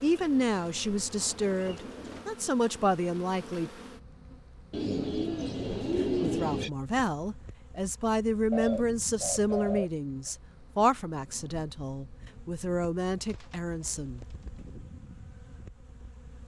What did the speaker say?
Even now, she was disturbed, not so much by the unlikely with Ralph Marvell, as by the remembrance of similar meetings, far from accidental, with the romantic Aronson.